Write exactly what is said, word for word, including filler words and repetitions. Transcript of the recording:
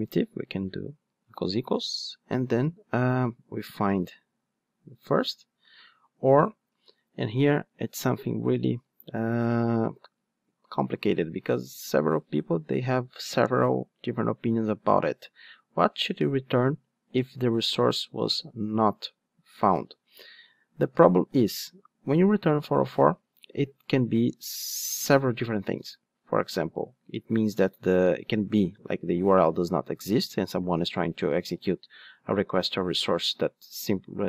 we can do equals equals, and then uh, we find the first, or, and here it's something really uh, complicated because several people, they have several different opinions about it. What should you return if the resource was not found? The problem is, when you return four oh four, it can be several different things. For example, it means that the it can be like the U R L does not exist and someone is trying to execute a request to a resource that simply